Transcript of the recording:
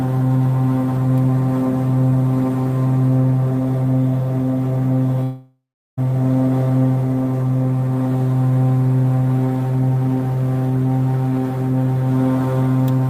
(no speech)